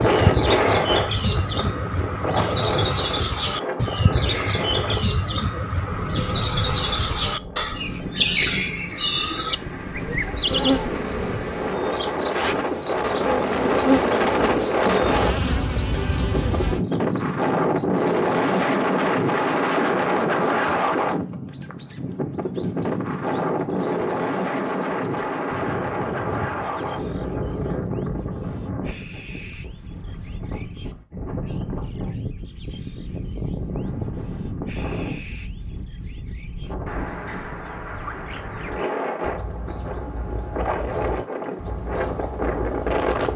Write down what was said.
(no speech)